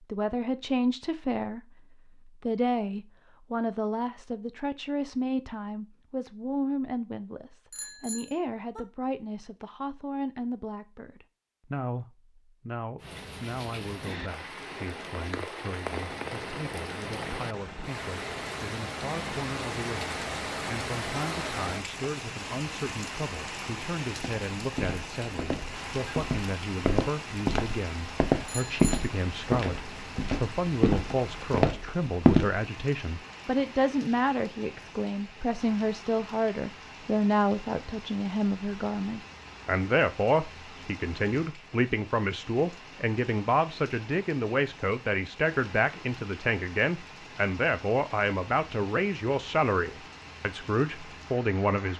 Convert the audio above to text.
The weather had changed to fair. The day, one of the last of the treacherous Maytime, was warm and windless, and the air had the brightness of the hawthorn and the blackbird. Now I will go back, he exclaimed hurriedly, his table with its pile of pamphlets was in a far corner of the room, and from time to time, stirred with an uncertain trouble, he turned his head and looked at it sadly, reflecting that he would never use it again. Her cheeks became scarlet. Her funny little false curls trembled with her agitation. "But it doesn't matter," he exclaimed, pressing her still harder, though now without touching a hem of her garment. "And therefore," he continued, leaping from his stool, and giving Bob such a dig in the waistcoat that he staggered back into the tank again, "and therefore I am about to raise your salary," said Scrooge, folding one of his